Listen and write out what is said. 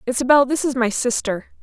Isabel, this is my sister.